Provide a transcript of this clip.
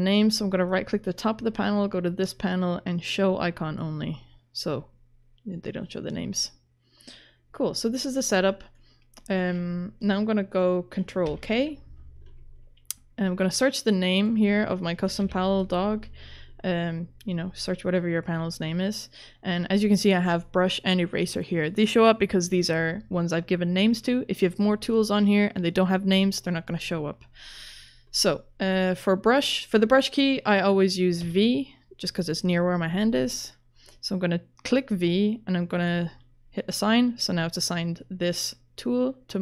name. So I'm going to right click the top of the panel, go to this panel and show icon only. So they don't show the names. Cool. So this is the setup. Now I'm going to go Control K. And I'm going to search the name here of my custom panel dog. You know, search whatever your panel's name is. And as you can see, I have brush and eraser here. These show up because these are ones I've given names to. If you have more tools on here and they don't have names, they're not going to show up. So for the brush key, I always use V just because it's near where my hand is. So I'm going to click V and I'm going to hit assign. So now it's assigned this tool to